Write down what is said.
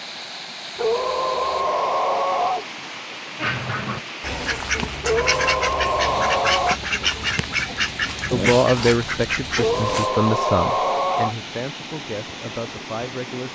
The law of their respective distances from the sun, and his fanciful guess about the 5 regular